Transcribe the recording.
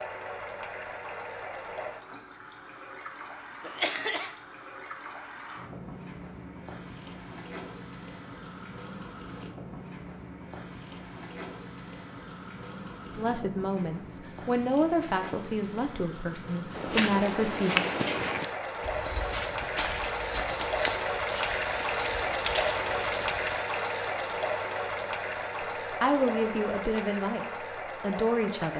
Blessed moments when no other faculty is left to a person than that of receiving. I will give you a bit of advice. Adore each other.